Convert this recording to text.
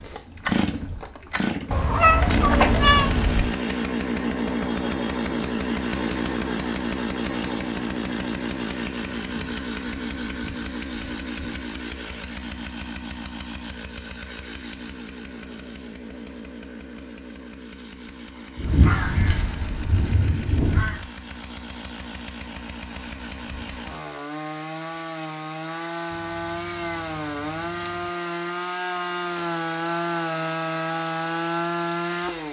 (no speech)